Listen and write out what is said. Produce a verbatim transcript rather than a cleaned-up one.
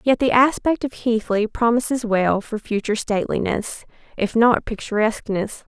Yet the aspect of Heathley promises well for future stateliness, if not picturesqueness.